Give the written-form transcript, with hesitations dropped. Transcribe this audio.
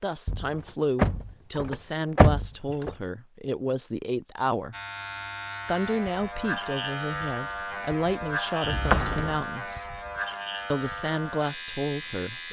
Thus time flew, till the sand-glass told her it was the 8th hour. Thunder now peeped over her head, and lightning shot across the mountains, till the sand-glass told her